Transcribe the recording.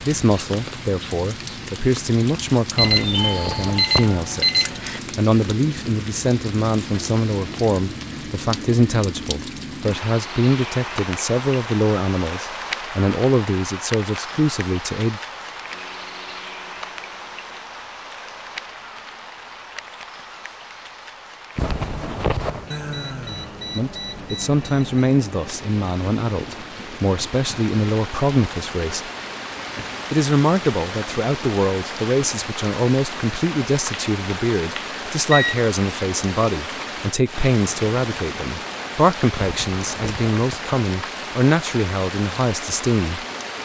This muscle, therefore, appears to me much more common in the male than in the female sex, and on the belief in the descent of man from some lower form, the fact is intelligible, for it has been detected in several of the lower animals, and in all of these it serves exclusively to aid it sometimes remains thus in man when adult, more especially in the lower Prognathes race. It is remarkable that throughout the world, the races which are almost completely destitute of a beard dislike hairs on the face and body, and take pains to eradicate them. Dark complexions, as being most common, are naturally held in the highest esteem.